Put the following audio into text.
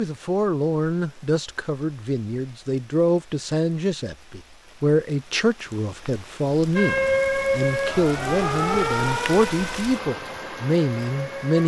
Through the forlorn, dust-covered vineyards they drove to San Giuseppe, where a church roof had fallen in and killed 140 people, maiming many